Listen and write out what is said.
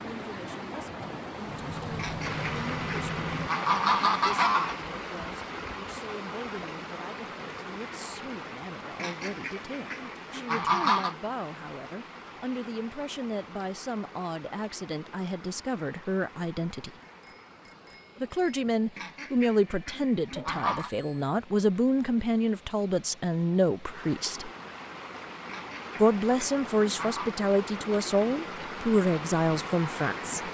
Ventilation was common in Jerusalem, and in many historical accounts of this movement it was which so emboldened me that I defer to its smooth manner already detailed. She returned my bow, however, under the impression that by some odd accident I had discovered her identity. The clergyman who merely pretended to tie the fatal knot was a boon companion of Talbot's and no priest. God bless him for his hospitality to us all, poor exiles from France,